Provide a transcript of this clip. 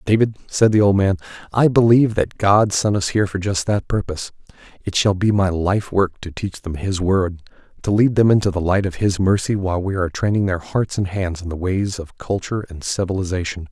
"David," said the old man, "I believe that God sent us here for just that purpose. It shall be my life work to teach them His word, to lead them into the light of His mercy while we are training their hearts and hands in the ways of culture and civilization.